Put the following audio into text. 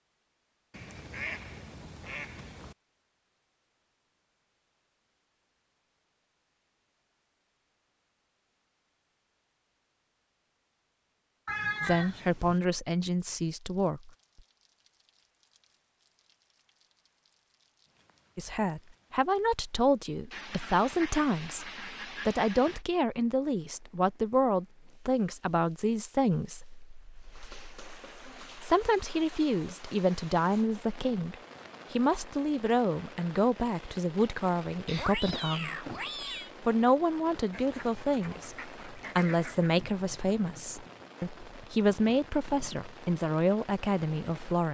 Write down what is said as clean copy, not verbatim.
Then her ponderous engine ceased to work. His hat. "Have I not told you 1,000 times that I don't care in the least what the world thinks about these things?" Sometimes he refused even to dine with the king. He must leave Rome and go back to the wood carving in Copenhagen, for no one wanted beautiful things unless the maker was famous. He was made professor in the Royal Academy of Florence.